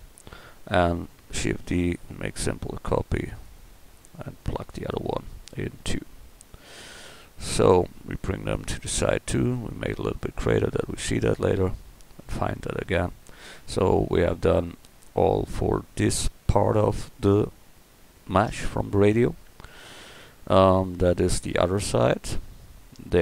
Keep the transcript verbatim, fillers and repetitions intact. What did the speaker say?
and Shift D and make simple copy and plug the other one into. So we bring them to the side too. We made a little bit greater that we see that later and find that again. So we have done all for this part of the mesh from the radio. Um, that is the other side.